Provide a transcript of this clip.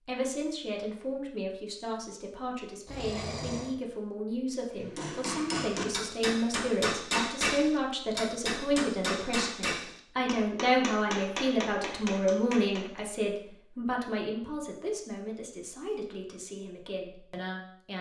Ever since she had informed me of Eustace's departure to Spain, I had been eager for more news of him, for something to sustain my spirits, after so much that had disappointed and depressed me. "I don't know how I may feel about it tomorrow morning," I said, "but my impulse at this moment is decidedly to see him again."